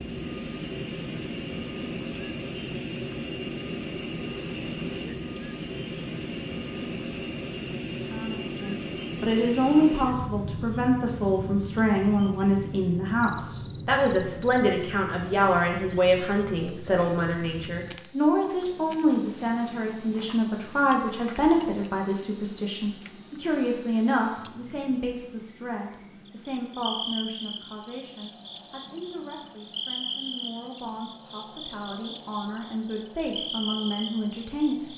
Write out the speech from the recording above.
But it is only possible to prevent the soul from straying when one is in the house. That was a splendid account of Yowler and his way of hunting, said Old Mother Nature. Nor is it only the sanitary condition of a tribe which has benefited by this superstition. Curiously enough, the same baseless dread, the same false notion of causation, has indirectly strengthened moral bonds of hospitality, honor, and good faith among men who entertain it.